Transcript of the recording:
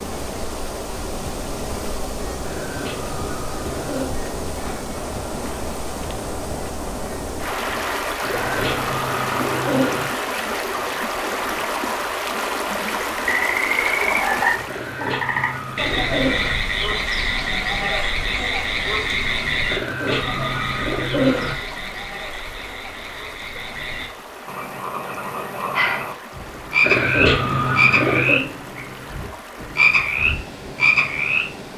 (no speech)